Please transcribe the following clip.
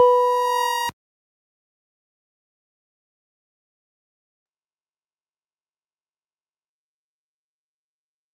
(no speech)